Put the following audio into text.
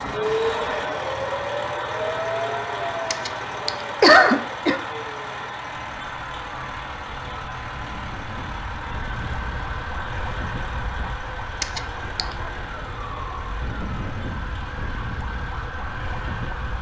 (no speech)